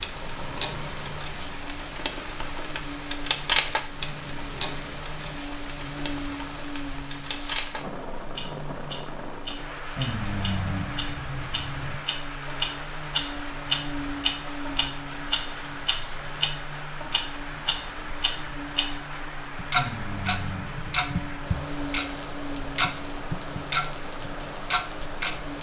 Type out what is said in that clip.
(no speech)